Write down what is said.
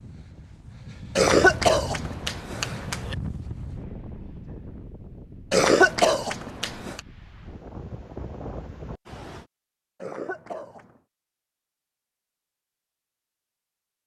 (no speech)